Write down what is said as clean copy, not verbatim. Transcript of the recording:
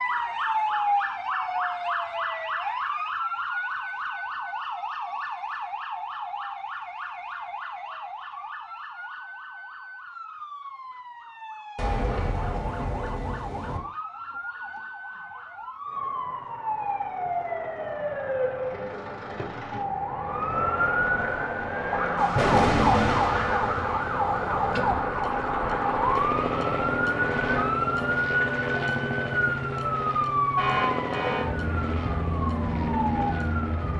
(no speech)